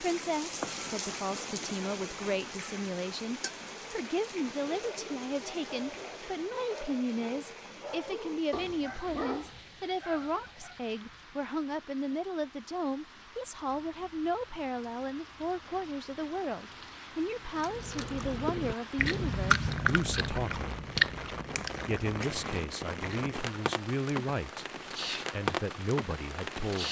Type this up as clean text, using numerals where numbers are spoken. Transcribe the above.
Princess, said the false Fatima with great dissimulation, forgive me the liberty I have taken, but my opinion is, if it can be of any importance, that if a roc's egg were hung up in the middle of the dome, this hall would have no parallel in the 4 quarters of the world, and your palace would be the wonder of the universe. Loose a talker. Yet in this case I believe he was really right, and that nobody had told